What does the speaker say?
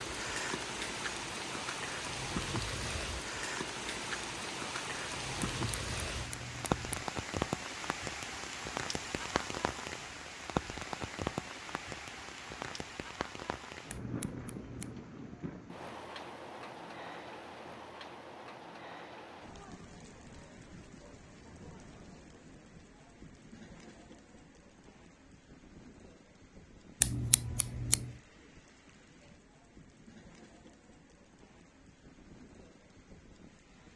(no speech)